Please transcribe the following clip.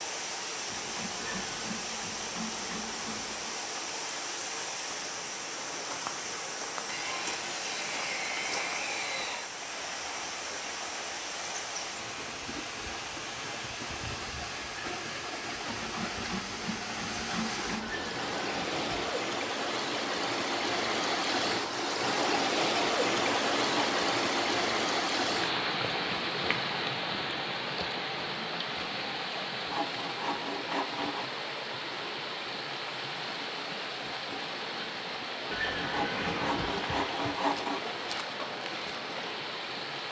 (no speech)